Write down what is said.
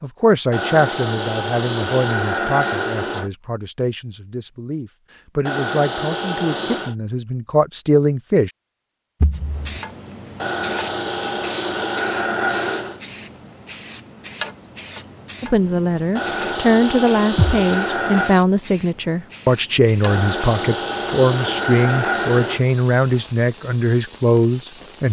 Of course, I chaffed him about having the horn in his pocket after his protestations of disbelief, but it was like talking to a kitten that has been caught stealing fish. Opened the letter, turned to the last page, and found the signature. Watch chain or in his pocket, form string or a chain around his neck under his clothes.